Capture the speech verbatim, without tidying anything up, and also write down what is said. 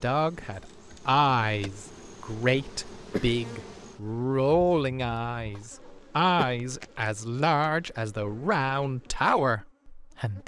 dog had eyes. Great, big, rolling eyes. Eyes as large as the round tower. And